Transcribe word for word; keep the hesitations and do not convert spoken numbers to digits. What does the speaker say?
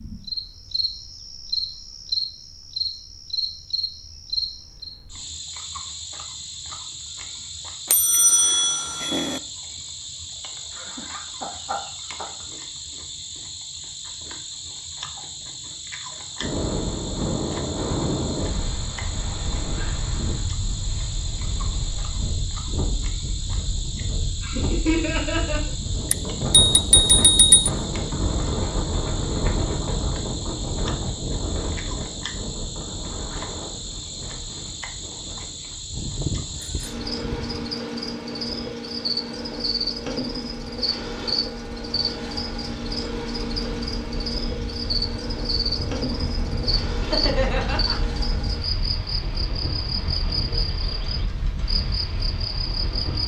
(no speech)